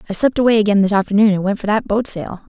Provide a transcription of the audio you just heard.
I slipped away again this afternoon and went for that boat sail.